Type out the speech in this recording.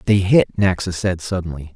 They hit, Naxa said suddenly.